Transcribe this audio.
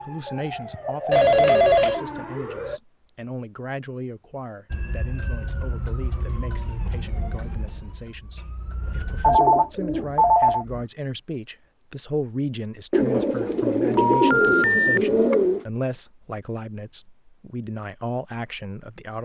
Hallucinations often begin as persistent images and only gradually acquire that influence over belief that makes the patient regard them as sensations. If Professor Watson is right as regards inner speech, this whole region is transferred from imagination to sensation, unless, like Leibniz, we deny all action of the outer